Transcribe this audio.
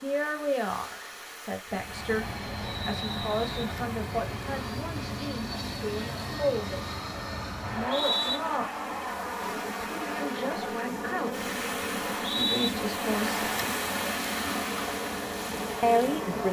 Here we are, said Baxter, as he paused in front of what had once been a school of clothing. No, it's not. We just went out. He raised his voice. Ellie